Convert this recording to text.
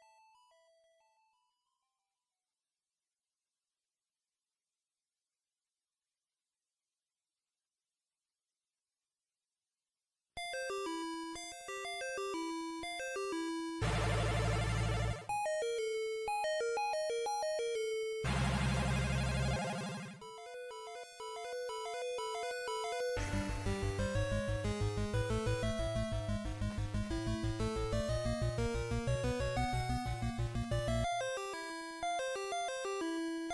(no speech)